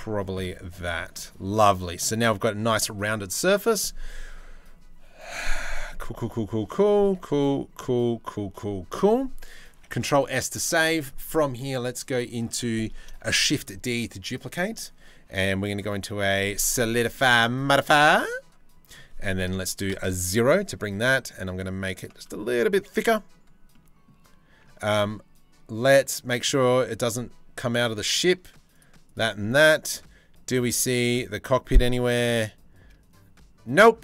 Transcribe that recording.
probably that. Lovely. So now we've got a nice rounded surface. Cool. Control S to save. From here, let's go into a Shift D to duplicate. And we're going to go into a solidify modifier. And then let's do a 0 to bring that. And I'm going to make it just a little bit thicker. Let's make sure it doesn't come out of the ship. That and that. Do we see the cockpit anywhere? Nope.